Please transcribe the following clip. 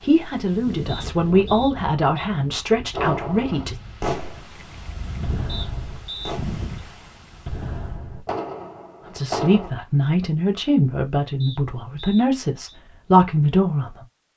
He had eluded us when we all had our hands stretched out ready to... to sleep that night in her chamber, but in the boudoir with her nurses, locking the door on them.